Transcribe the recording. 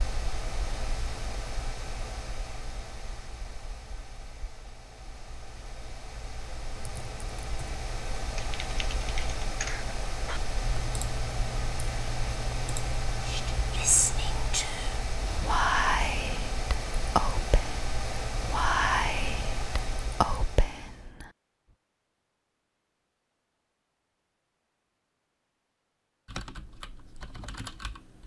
(no speech)